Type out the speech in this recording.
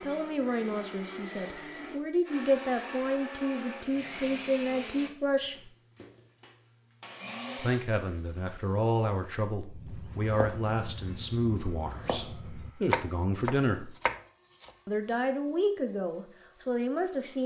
Tell me, Rhinoceros, he said, where did you get that fine toothpaste and that toothbrush? Thank heaven that after all our trouble, we are at last in smooth waters. There's the gong for dinner. Mother died a week ago, so they must have seen